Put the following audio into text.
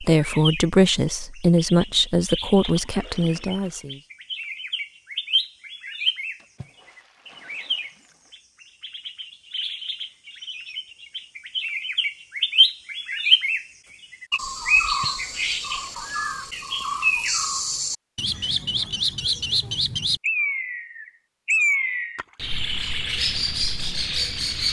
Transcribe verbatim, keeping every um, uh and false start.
therefore Dubricius, inasmuch as the court was kept in his diocese.